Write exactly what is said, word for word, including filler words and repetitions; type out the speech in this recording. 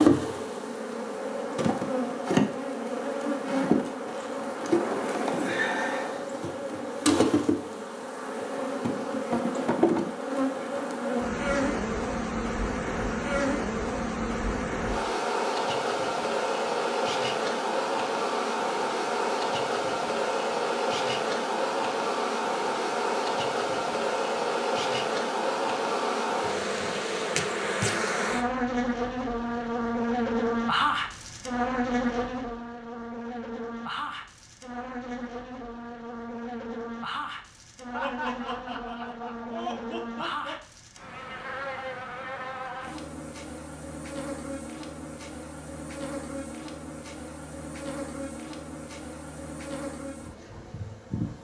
(no speech)